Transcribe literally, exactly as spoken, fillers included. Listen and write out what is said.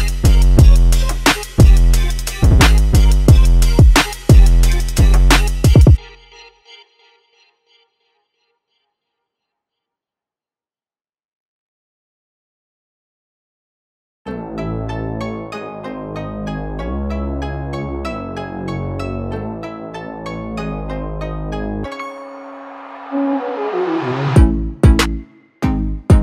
(no speech)